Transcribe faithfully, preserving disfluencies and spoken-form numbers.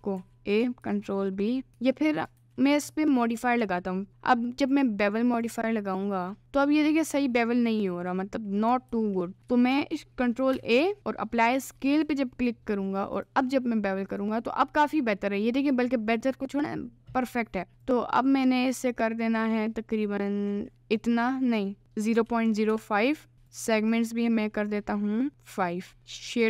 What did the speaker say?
को ए control B, ये फिर मैं इस पर मॉडिफायर लगाता हूँ। अब जब मैं बेवल मॉडिफायर लगाऊंगा तो अब ये देखिए सही बेवल नहीं हो रहा, मतलब नॉट टू गुड। तो मैं कंट्रोल ए और अप्लाई स्केल पे जब क्लिक करूंगा और अब जब मैं बेवल करूंगा तो अब काफ़ी बेहतर है, ये देखिए, बल्कि बेहतर कुछ होना परफेक्ट है। तो अब मैंने इससे कर देना है तकरीबन इतना नहीं, zero point zero five, segments भी मैं कर देता हूँ फाइव, शेड